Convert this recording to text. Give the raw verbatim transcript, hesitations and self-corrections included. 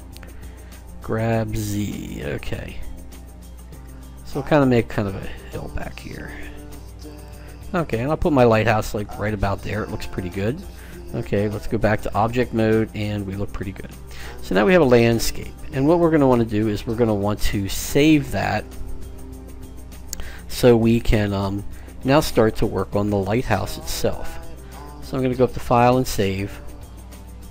Grab Z. Okay. So we'll kind of make kind of a hill back here. Okay, and I'll put my lighthouse like right about there. It looks pretty good. Okay, let's go back to object mode, and we look pretty good. So now we have a landscape, and what we're going to want to do is we're going to want to save that so we can um, now start to work on the lighthouse itself. So I'm going to go up to File and Save.